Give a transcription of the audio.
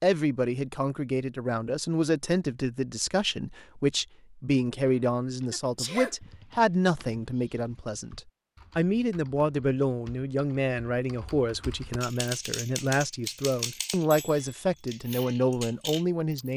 Everybody had congregated around us and was attentive to the discussion, which, being carried on as in the salt of wit, had nothing to make it unpleasant. I meet in the Bois de Boulogne a young man riding a horse which he cannot master, and at last he is thrown, being likewise affected to know a nobleman only when his name